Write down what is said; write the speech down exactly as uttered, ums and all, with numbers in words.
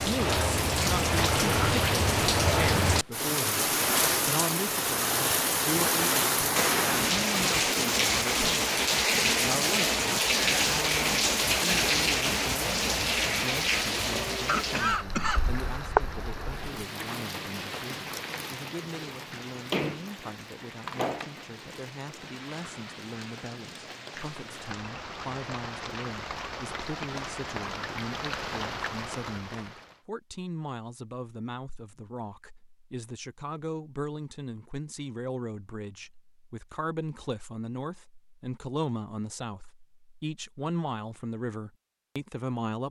knew not to be too particular and beforehand, but on this occasion, we were able to and the aspect of the country was wild and different. There's a good many that can learn the main part of it without no teacher, but there has to be lessons to learn the balance. Prophet's Town, five miles below, is prettily situated in an oak grove on the southern bank. Fourteen miles above the mouth of the Rock is the Chicago, Burlington, and Quincy Railroad Bridge, with Carbon Cliff on the north and Coloma on the south, each one mile from the river, eighth of a mile up